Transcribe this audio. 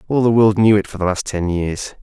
All the world knew it for the last 10 years.